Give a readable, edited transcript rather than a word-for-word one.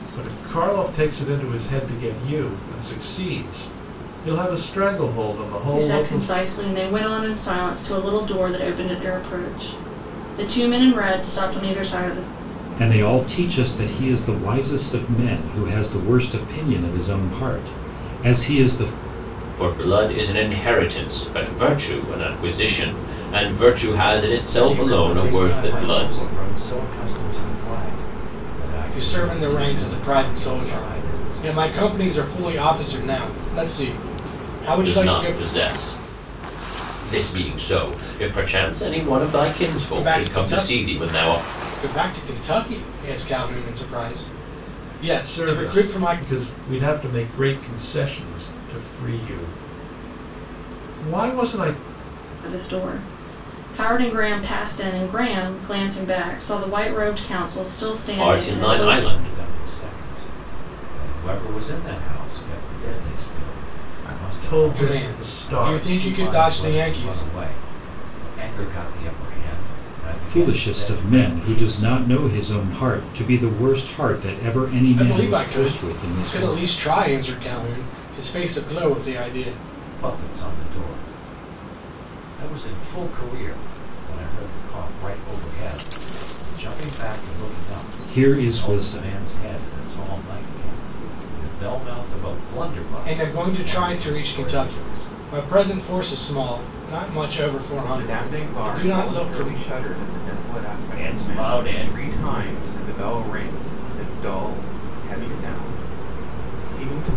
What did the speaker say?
But if Karloff takes it into his head to get you, and succeeds, he'll have a stranglehold on the whole... He said concisely, and they went on in silence to a little door that opened at their approach. The two men in red stopped on either side of the... And they all teach us that he is the wisest of men, who has the worst opinion of his own heart, as he is the... For blood is an inheritance, but virtue an acquisition, and virtue has in itself alone a worth that blood. You serve in the ranks as a private soldier. Yeah, my companies are fully officered now. Let's see. How would you like to go... possess. This being so, if perchance any one of thy kinsfolk should come to see thee when thou art... Go back to Kentucky? Asked Calhoun in surprise. Yes, to recruit for my... Because we'd have to make great concessions to free you. Why wasn't I... At this door. Howard and Graham passed in, and Graham, glancing back, saw the white-robed council still standing... Art in thine island. Whoever was in that house kept deadly still. I must have told this at the start. Do you think you could dodge the Yankees? Anger got the upper hand. Foolishest of men, who does not know his own heart to be the worst heart that ever any man was cursed with in this world. Could at least try, answered Calhoun, his face aglow with the idea. Buffets on the door. I was in full career when I heard the cough right overhead. Jumping back and looking up. Here is wisdom. Man's head in a tall nightgown, with the bell mouth of a blunderbuss. And I'm going to try to reach Kentucky. My present force is small, not much over 400. Do not look for me. Shuddered at the desolate aspect. And smiled in 3 times the bell rang with a dull, heavy sound, seeming to